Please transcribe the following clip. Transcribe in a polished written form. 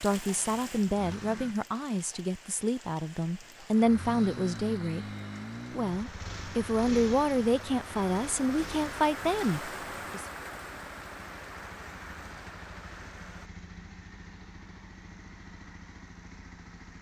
Dorothy sat up in bed, rubbing her eyes to get the sleep out of them, and then found it was daybreak. Well, if we're underwater, they can't fight us, and we can't fight them.